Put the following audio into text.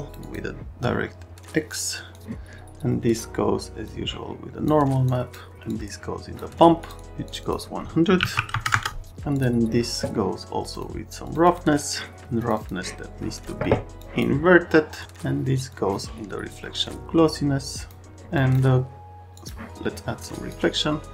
with a DirectX, and this goes as usual with a normal map, and this goes in the bump, which goes 100, and then this goes also with some roughness, and roughness that needs to be inverted, and this goes in the reflection glossiness, and let's add some reflection.